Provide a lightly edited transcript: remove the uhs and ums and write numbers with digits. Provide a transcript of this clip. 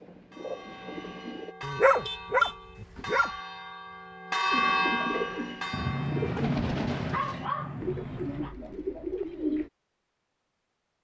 (no speech)